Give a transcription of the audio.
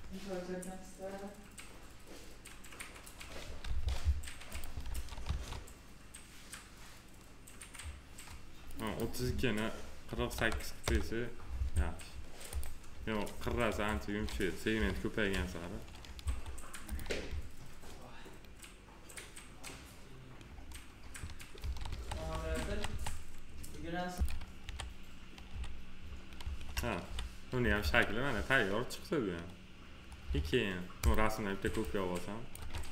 Nikogo to miasto. Ha, 32 ni 48 qilsa yaxshi. Yo'q, qirrasi ancha yumshaydi, segment ko'paygan sari. Ha, buni ham shakli mana tayyor chiqdi bu ham. Keyin bu rasmni bitta ko'pga olsam.